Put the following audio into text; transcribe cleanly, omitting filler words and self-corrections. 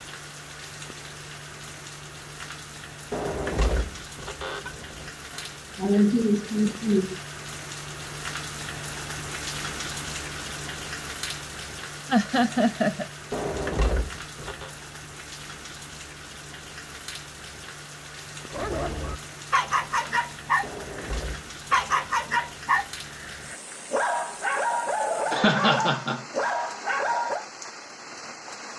Allergy is confused.